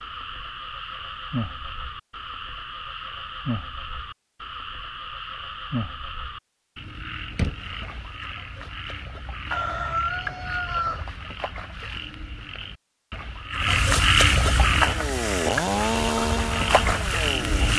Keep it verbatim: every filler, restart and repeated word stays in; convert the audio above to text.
Nih. Nih. Nih.